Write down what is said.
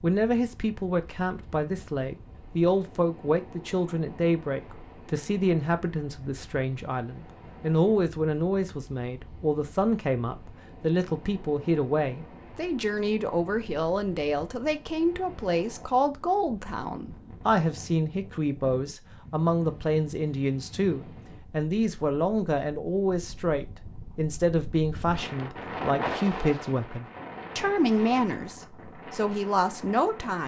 Whenever his people were camped by this lake, the old folk waked the children at daybreak to see the inhabitants of this strange island, and always when a noise was made, or the sun came up, the little people hid away. They journeyed over hill and dale till they came to a place called Gold Town. I have seen hickory bows among the Plains Indians too, and these were longer and always straight, instead of being fashioned like Cupid's weapon. Charming manners, so he lost no time